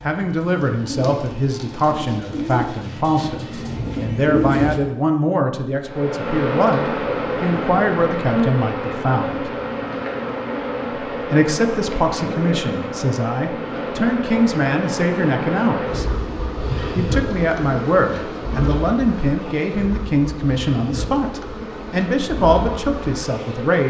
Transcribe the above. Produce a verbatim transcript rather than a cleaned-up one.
having delivered himself of his decoction of fact and falsehood, and thereby added one more to the exploits of Peter Blood, he inquired where the captain might be found. "And accept this poxy commission," says I. "Turn king's man and save your neck and ours." He took me at my word, and the London pimp gave him the king's commission on the spot, and Bishop all but choked hisself with rage